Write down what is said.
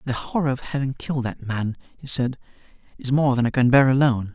"The horror of having killed that man," he said, "is more than I can bear alone.